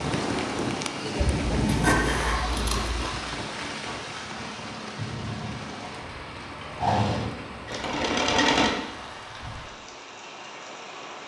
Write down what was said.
(no speech)